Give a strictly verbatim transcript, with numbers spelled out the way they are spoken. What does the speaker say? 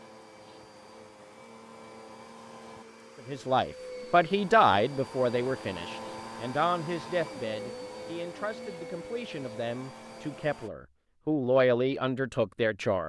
of his life, but he died before they were finished, and on his deathbed he entrusted the completion of them to Kepler, who loyally undertook their charge.